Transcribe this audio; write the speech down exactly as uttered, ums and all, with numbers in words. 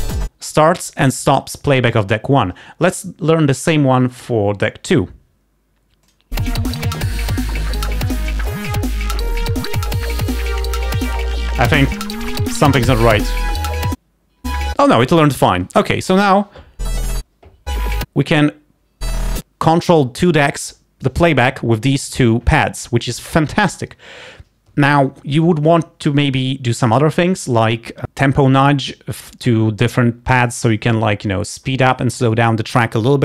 Starts and stops playback of deck one. Let's learn the same one for deck two. I think something's not right. Oh no, it learned fine. Okay, so now we can control two decks, the playback, with these two pads, which is fantastic. Now, you would want to maybe do some other things like tempo nudge to different pads so you can, like, you know, speed up and slow down the track a little bit.